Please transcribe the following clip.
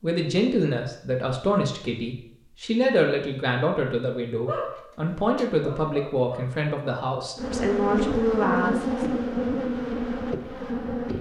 With a gentleness that astonished Kitty, she led her little granddaughter to the window and pointed to the public walk in front of the house. And large blue eyes.